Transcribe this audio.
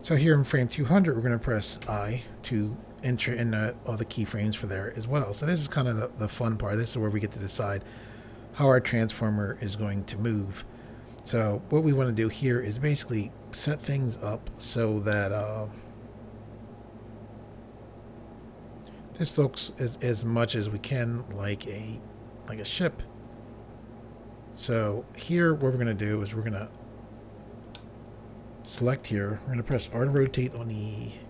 So here in frame 200, we're going to press I to enter in all the keyframes for there as well. So this is kind of the fun part. This is where we get to decide how our transformer is going to move. So what we want to do here is basically set things up so that this looks as much as we can like a ship. So here what we're going to do is we're going to select here. We're going to press R to rotate on the